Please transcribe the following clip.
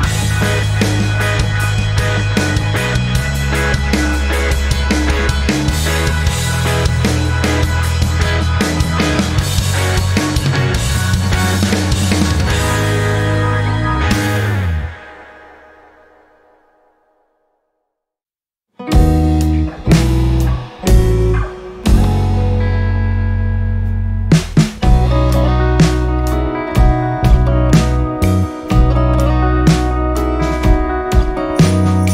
(no speech)